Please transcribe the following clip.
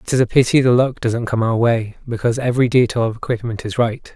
It is a pity the luck doesn't come our way, because every detail of equipment is right.